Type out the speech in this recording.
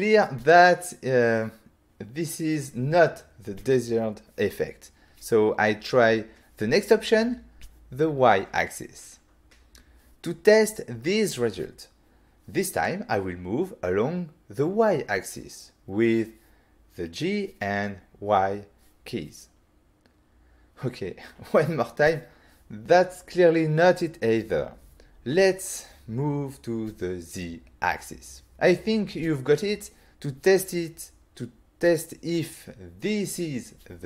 clear that this is not the desired effect. So I try the next option, the y-axis. To test this result, this time I will move along the y-axis with the G and Y keys. Okay, one more time. That's clearly not it either. Let's move to the z-axis. I think you've got it. To test if this is the